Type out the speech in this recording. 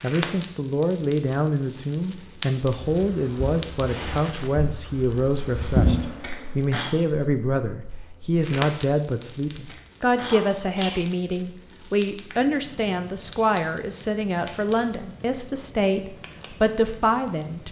ever since the Lord lay down in the tomb, and behold, it was but a couch whence he arose refreshed, we may say of every brother, he is not dead but sleeping. God give us a happy meeting. We understand the squire is setting out for London, is to state, but defy them to